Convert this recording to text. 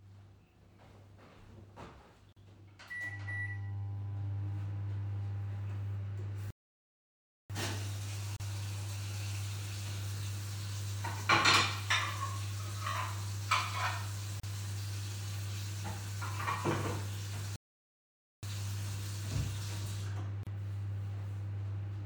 (no speech)